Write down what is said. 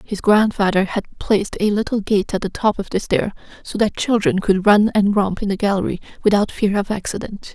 His grandfather had placed a little gate at the top of the stair so that children could run and romp in the gallery without fear of accident.